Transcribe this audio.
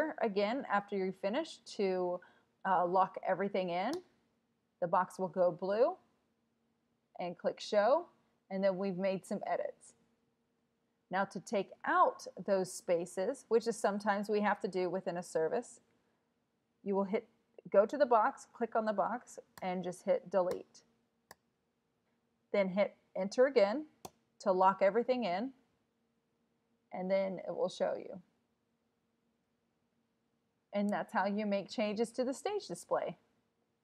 again after you finish to lock everything in. The box will go blue and click show, and then we've made some edits. Now to take out those spaces, which is sometimes we have to do within a service, you will go to the box, click on the box, and just hit delete. Then hit enter again to lock everything in, and then it will show you. And that's how you make changes to the stage display.